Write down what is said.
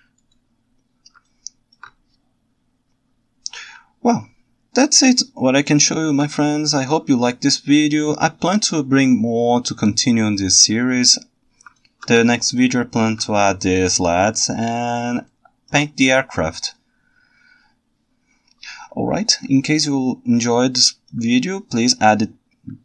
Well, that's it, what I can show you, my friends. I hope you liked this video. I plan to bring more to continue on this series. The next video I plan to add the sleds and paint the aircraft. Alright, in case you enjoyed this video, please